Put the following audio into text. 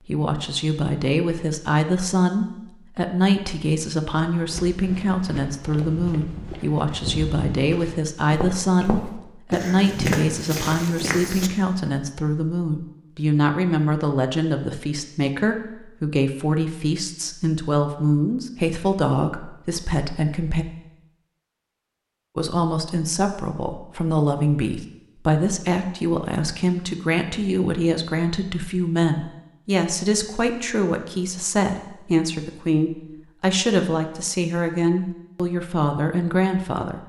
He watches you by day with his eye the sun. At night he gazes upon your sleeping countenance through the moon. He watches you by day with his eye the sun. At night he gazes upon your sleeping countenance through the moon. Do you not remember the legend of the feast maker, who gave 40 feasts in 12 moons? Faithful dog, his pet and companion, was almost inseparable from the loving beast. By this act you will ask him to grant to you what he has granted to few men. Yes, it is quite true what Kisa said, answered the queen. I should have liked to see her again, your father and grandfather.